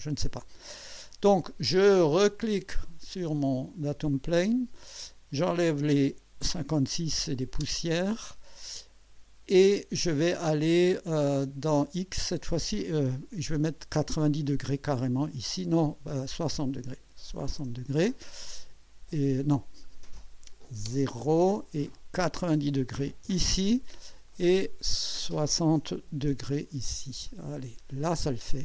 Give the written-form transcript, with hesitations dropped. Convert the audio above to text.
je ne sais pas. Donc je reclique sur mon datum plane, j'enlève les 56 et des poussières, et je vais aller dans X cette fois-ci, je vais mettre 90 degrés carrément ici, non, 60 degrés, et non, 0 et 90 degrés ici, et 60 degrés ici. Allez, là ça le fait.